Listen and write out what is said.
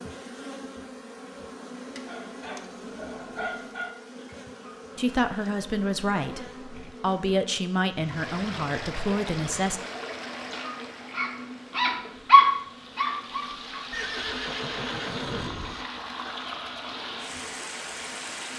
She thought her husband was right, albeit she might in her own heart deplore the necessity.